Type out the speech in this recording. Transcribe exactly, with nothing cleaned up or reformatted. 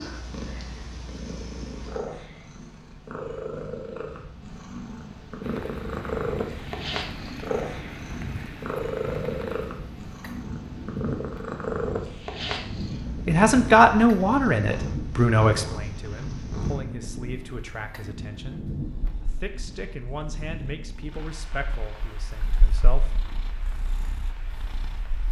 It hasn't got no water in it, Bruno explained to him, pulling his sleeve to attract his attention. A thick stick in one's hand makes people respectful, he was saying to himself.